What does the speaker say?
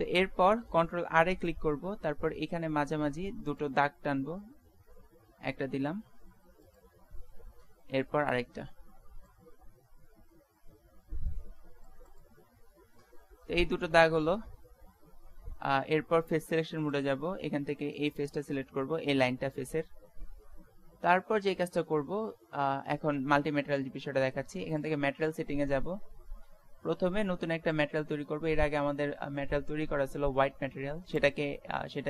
তো এরপর কন্ট্রোল আর এ ক্লিক করব, তারপর এখানে মাঝামাঝি দুটো দাগ টানবো, একটা দিলাম, এরপর আরেকটা। তো এই দুটো দাগ হলো। এরপর ফেস সিলেকশন মোডে যাব, এখান থেকে এই ফেসটা সিলেক্ট করব, এই লাইনটা ফেসের। তারপর যে কাজটা করব, এখন মাল্টি ম্যাটেরিয়াল বিষয়টা দেখাচ্ছি। এখান থেকে ম্যাটেরিয়াল সেটিং এ যাব, প্রথমে নতুন একটা ম্যাটেরিয়াল তৈরি করব। এর আগে আমাদের ম্যাটেরিয়াল তৈরি করা ছিল হোয়াইট ম্যাটেরিয়াল, সেটা